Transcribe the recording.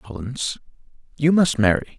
Hollins, you must marry.